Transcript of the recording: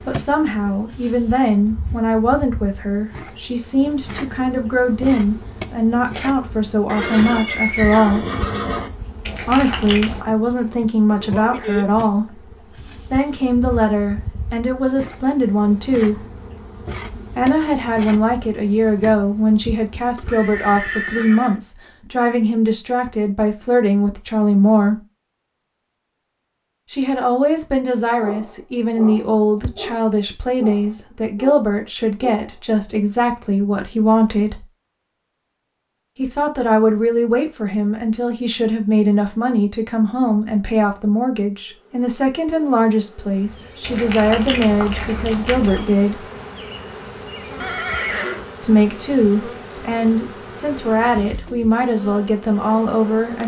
But somehow, even then, when I wasn't with her, she seemed to kind of grow dim and not count for so awful much after all. Honestly, I wasn't thinking much about her at all. Then came the letter, and it was a splendid one too. Anna had had one like it a year ago when she had cast Gilbert off for 3 months, driving him distracted by flirting with Charlie Moore. She had always been desirous, even in the old, childish playdays, that Gilbert should get just exactly what he wanted. He thought that I would really wait for him until he should have made enough money to come home and pay off the mortgage. In the second and largest place, she desired the marriage because Gilbert did. To make 2, and since we're at it, we might as well get them all over and